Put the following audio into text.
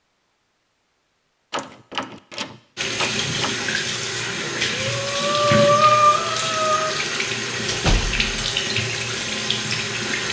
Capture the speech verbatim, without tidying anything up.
(no speech)